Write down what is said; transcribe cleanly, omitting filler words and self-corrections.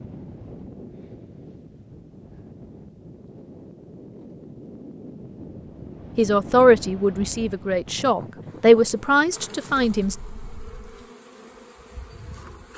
His authority would receive a great shock. They were surprised to find him